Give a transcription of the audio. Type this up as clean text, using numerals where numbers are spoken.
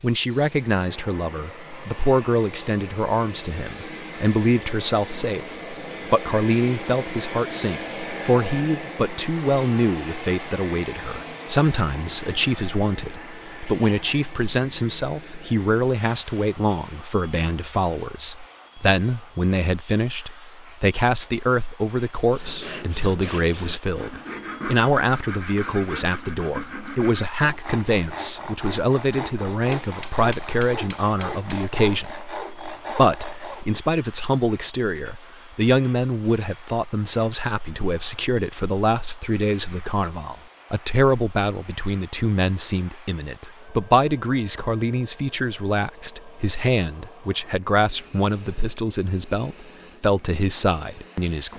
When she recognized her lover, the poor girl extended her arms to him and believed herself safe. But Carlini felt his heart sink, for he but too well knew the fate that awaited her. Sometimes a chief is wanted, but when a chief presents himself, he rarely has to wait long for a band of followers. Then, when they had finished, they cast the earth over the corpse until the grave was filled. An hour after the vehicle was at the door. It was a hack conveyance, which was elevated to the rank of a private carriage in honor of the occasion. But, in spite of its humble exterior, the young men would have thought themselves happy to have secured it for the last 3 days of the Carnival. A terrible battle between the two men seemed imminent. But by degrees Carlini's features relaxed. His hand, which had grasped one of the pistols in his belt, fell to his side, in his